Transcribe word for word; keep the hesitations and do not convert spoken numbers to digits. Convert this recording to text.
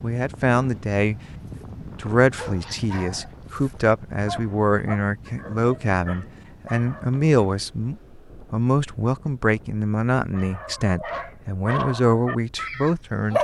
We had found the day dreadfully tedious, cooped up as we were in our ca- low cabin, and a meal was m- a most welcome break in the monotony extent, and when it was over we t- both turned